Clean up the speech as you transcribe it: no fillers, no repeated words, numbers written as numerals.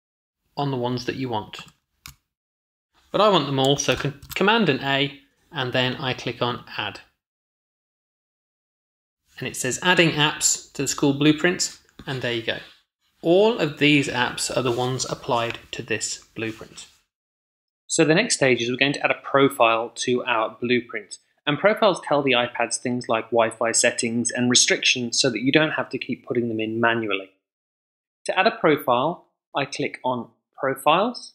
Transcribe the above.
on the ones that you want. But I want them all, so Command and A, and then I click on Add. And it says adding apps to the school blueprint, and there you go. All of these apps are the ones applied to this blueprint. So the next stage is we're going to add a profile to our blueprint. And profiles tell the iPads things like Wi-Fi settings and restrictions so that you don't have to keep putting them in manually. To add a profile, I click on Profiles,